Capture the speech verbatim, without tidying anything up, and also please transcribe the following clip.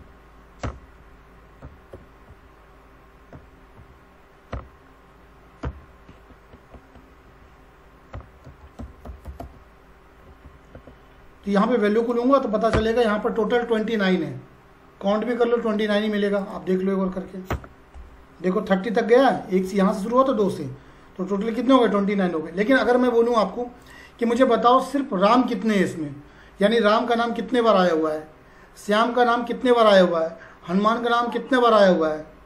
तो यहाँ पे वैल्यू को लूंगा तो पता चलेगा यहाँ पर टोटल ट्वेंटी नाइन है, काउंट भी कर लो ट्वेंटी नाइन ही मिलेगा। आप देख लो एक बार करके, देखो थर्टी तक गया, एक से यहाँ से शुरू हुआ तो दो से, तो टोटल कितने हो गए, ट्वेंटी नाइन हो गए। लेकिन अगर मैं बोलूँ आपको कि मुझे बताओ सिर्फ राम कितने हैं इसमें, यानी राम का नाम कितने बार आया हुआ है, श्याम का नाम कितने बार आया हुआ है, हनुमान का नाम कितने बार आया हुआ है,